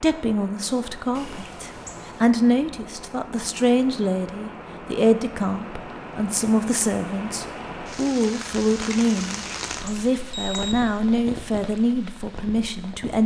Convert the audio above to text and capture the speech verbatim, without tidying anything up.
stepping on the soft carpet, and noticed that the strange lady, the aide-de-camp, and some of the servants all followed him in, as if there were now no further need for permission to enter.